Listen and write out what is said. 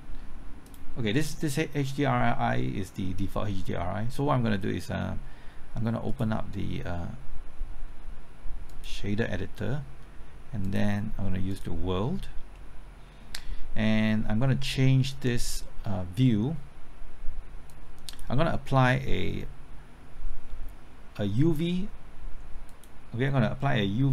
Okay, this HDRI is the default HDRI. So what I'm going to do is I'm going to open up the shader editor, and then I'm going to use the world, and I'm going to change this view. I'm going to apply a UV. Okay, I'm going to apply a UV